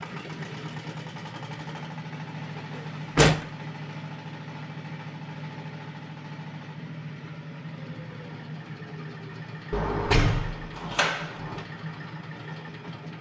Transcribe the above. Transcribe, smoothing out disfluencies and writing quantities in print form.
(no speech)